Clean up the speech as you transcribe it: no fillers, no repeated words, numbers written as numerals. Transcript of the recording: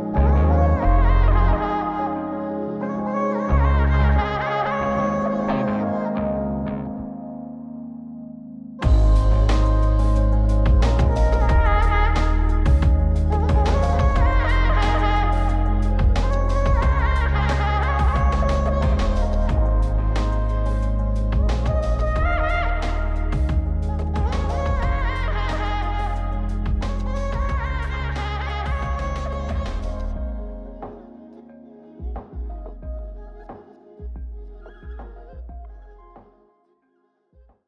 (no speech)